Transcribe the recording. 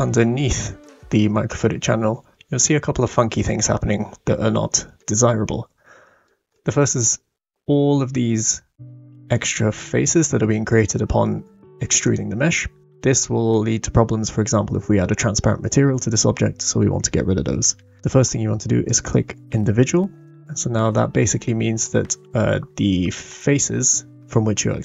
underneath the microfootage channel, you'll see a couple of funky things happening that are not desirable. The first is all of these extra faces that are being created upon extruding the mesh. This will lead to problems, for example, if we add a transparent material to this object, so we want to get rid of those. The first thing you want to do is click individual. So now that basically means that the faces from which you're